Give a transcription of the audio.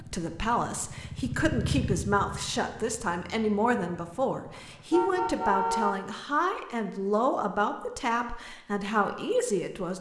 to the palace, he couldn't keep his mouth shut this time any more than before. He went about telling high and low about the tap and how easy it was